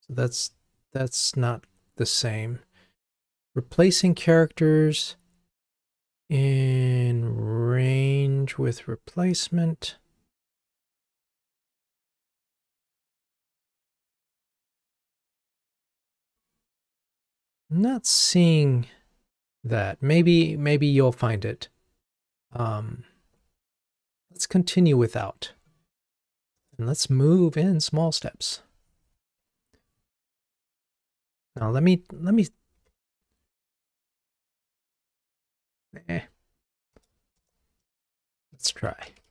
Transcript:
So that's not the same. Replacing characters in range with replacement. I'm not seeing that. Maybe you'll find it. Let's continue without. And let's move in small steps. Now let me let's try.